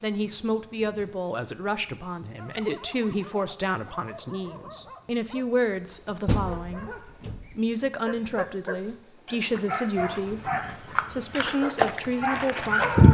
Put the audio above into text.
Then he smote the other bull as it rushed upon him, and it too he forced down upon its knees. In a few words of the following: music uninterruptedly, Guiche's assiduity, suspicions of treasonable plots and